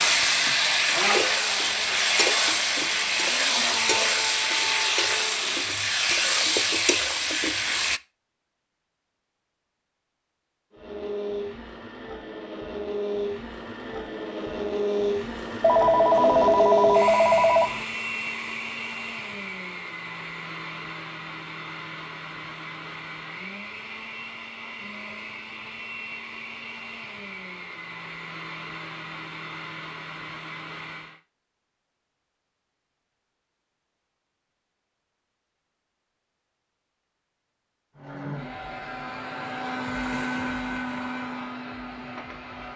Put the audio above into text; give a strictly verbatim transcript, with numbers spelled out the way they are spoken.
(no speech)